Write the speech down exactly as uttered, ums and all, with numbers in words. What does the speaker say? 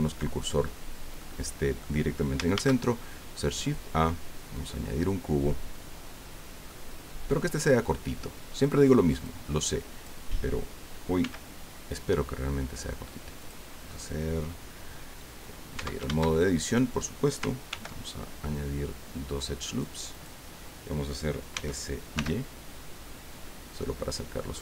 que el cursor esté directamente en el centro, hacer Shift A, vamos a añadir un cubo, pero que este sea cortito. Siempre digo lo mismo, lo sé, pero hoy espero que realmente sea cortito. Vamos a hacer, vamos a ir al modo de edición, por supuesto. Vamos a añadir dos edge loops. Vamos a hacer S Y, solo para acercarlos